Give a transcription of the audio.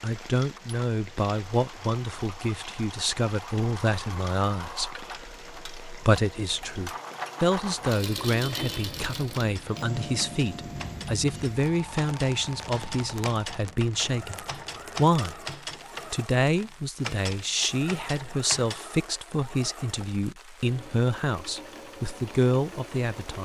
I don't know by what wonderful gift you discovered all that in my eyes, but it is true. It felt as though the ground had been cut away from under his feet, as if the very foundations of his life had been shaken. Why? Today was the day she had herself fixed for his interview in her house with the girl of the advertisement.